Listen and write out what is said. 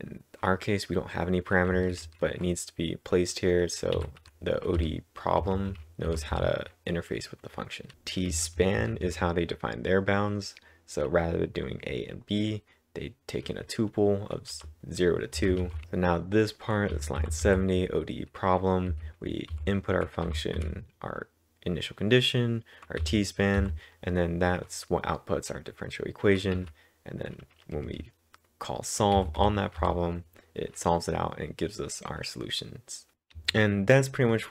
In our case, we don't have any parameters, but it needs to be placed here so the OD problem knows how to interface with the function. Tspan is how they define their bounds. So rather than doing A and B, they take in a tuple of 0 to 2. So now this part, it's line 70, OD problem, we input our function, our initial condition, our Tspan, and then that's what outputs our differential equation. And then when we call solve on that problem, it solves it out and gives us our solutions. And that's pretty much